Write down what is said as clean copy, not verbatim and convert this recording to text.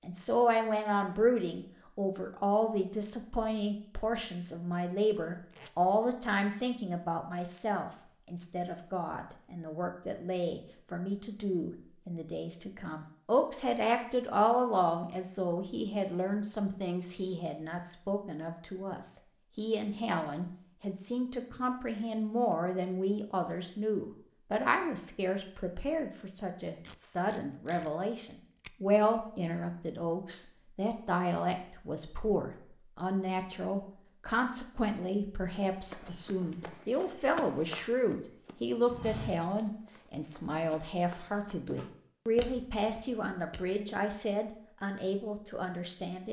And so I went on brooding over all the disappointing portions of my labor, all the time thinking about myself instead of God and the work that lay for me to do in the days to come. Oakes had acted all along as though he had learned some things he had not spoken of to us. He and Hallen had seemed to comprehend more than we others knew, but I was scarce prepared for such a sudden revelation. "Well," interrupted Oakes, "that dialect was poor, unnatural, consequently perhaps assumed. The old fellow was shrewd. He looked at Hallen and smiled half-heartedly. "Really pass you on the bridge?" I said, unable to understand it.